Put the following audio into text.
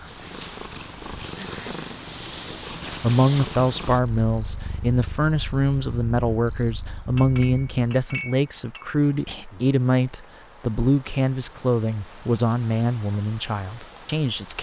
Among the felspar mills, in the furnace rooms of the metal workers, among the incandescent lakes of crude adamite, the blue canvas clothing was on man, woman, and child. Changed its